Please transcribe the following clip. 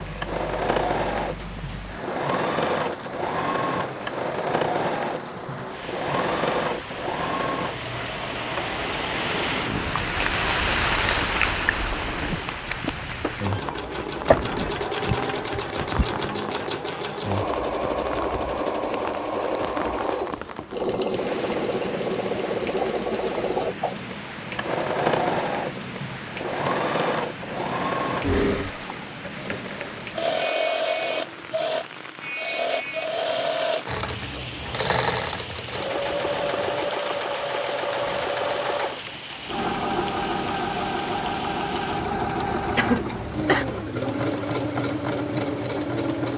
(no speech)